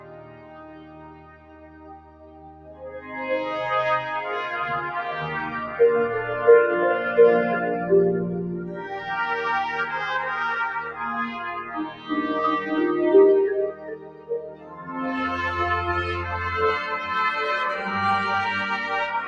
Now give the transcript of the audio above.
(no speech)